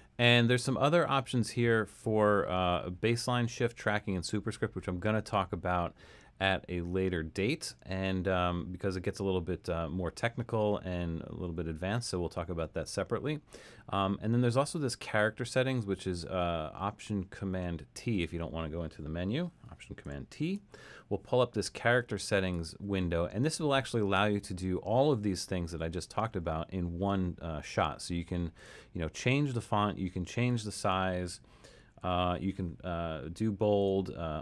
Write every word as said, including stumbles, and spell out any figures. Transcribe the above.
And there's some other options here for uh, baseline shift tracking and superscript, which I'm going to talk about at a later date, and um, because it gets a little bit uh, more technical and a little bit advanced, so we'll talk about that separately. Um, and then there's also this character settings, which is uh, Option Command T if you don't want to go into the menu. Option Command T will pull up this character settings window, and this will actually allow you to do all of these things that I just talked about in one uh, shot. So you can, you know, change the font, you can change the size, uh, you can uh, do bold, uh,